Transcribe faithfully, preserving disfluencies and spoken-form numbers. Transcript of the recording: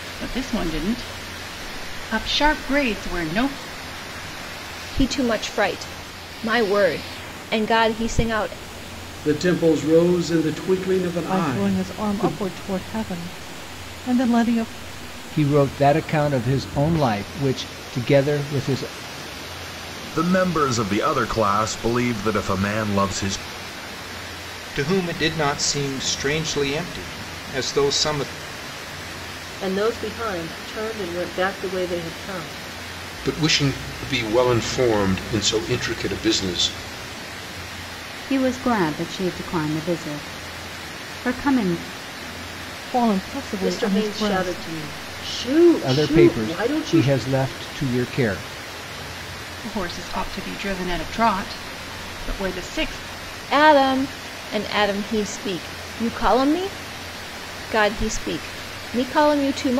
but this one didn't. Up sharp grades where nope. He too much fright. My word. And God he sing out. The temples rose in the twinkling of an eye. By throwing his arm upward toward heaven, and then letting it. He wrote that account of his own life, which, together with his... The members of the other class believed that if a man loves his... To whom it did not seem strangely empty, as though some... And those behind turned and went back the way they had come. But wishing to be well informed in so intricate a business, he was glad that she had declined the visit. Her coming fall impressively Mister on Haynes his breast. Shouted to me, "Shoot! Other shoot, papers why don't you he has left to your care." The horses ought to be driven at a trot, but where the sixth... Adam! And Adam he speak. You call him me? God he speak. Me call him you too much.